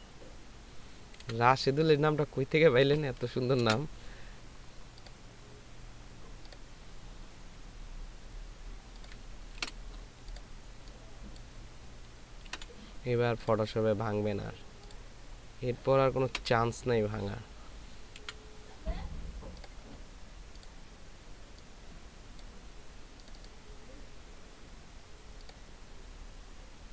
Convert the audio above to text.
রাশেদুলের নামটা কই থেকে পাইলেন এত সুন্দর নাম এবার ফটোশপে ভাঙবে না এরপর আর কোনো চান্স নাই ভাঙা